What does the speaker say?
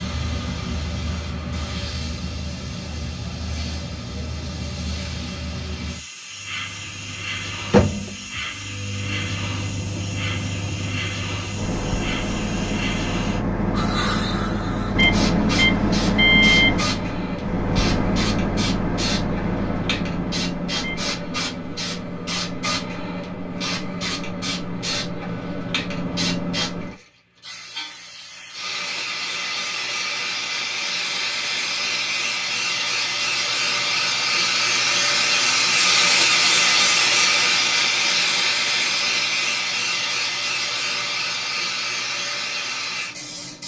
(no speech)